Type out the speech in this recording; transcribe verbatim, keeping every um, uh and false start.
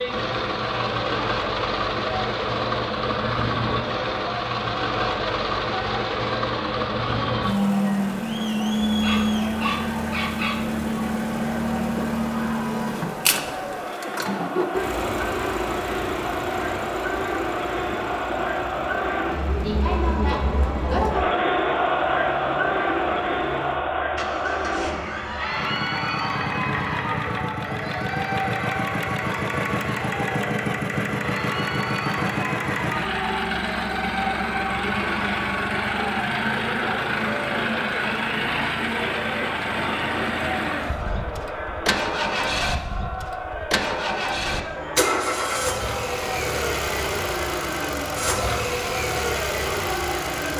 (no speech)